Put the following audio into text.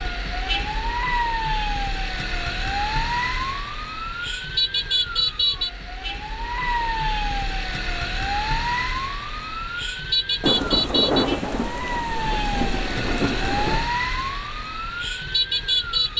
(no speech)